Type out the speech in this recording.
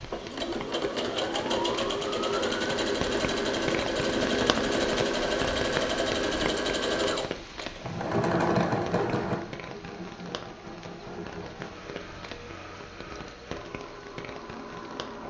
(no speech)